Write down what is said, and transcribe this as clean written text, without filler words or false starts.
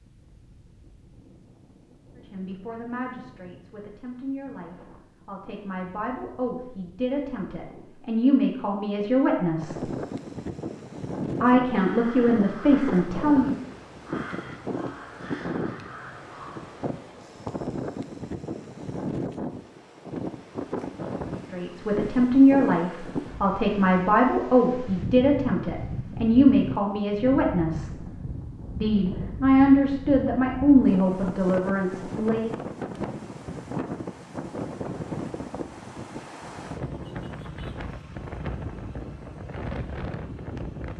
Him before the magistrates with attempting your life. I'll take my Bible oath he did attempt it, and you may call me as your witness. I can't look you in the face and tell you. With attempting your life, I'll take my Bible oath he did attempt it, and you may call me as your witness. Indeed, I understood that my only hope of deliverance lay.